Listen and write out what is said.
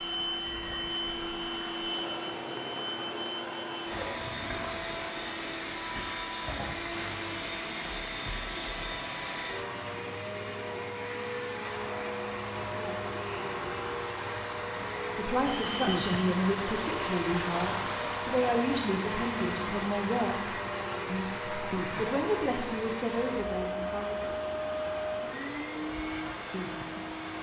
The plight of such a woman is particularly hard. They are usually dependent upon their work. But when the blessing is said over them by